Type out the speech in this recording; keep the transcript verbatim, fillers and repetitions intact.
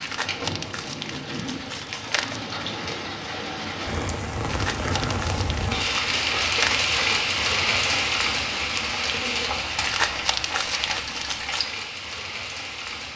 (no speech)